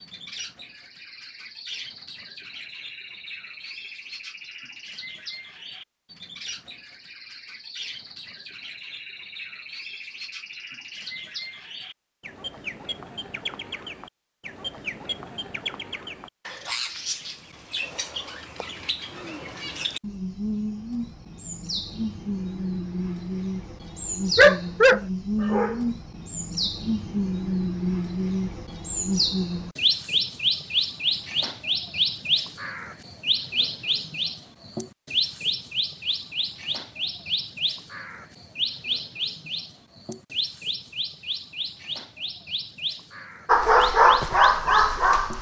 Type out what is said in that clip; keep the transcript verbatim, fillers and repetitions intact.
(no speech)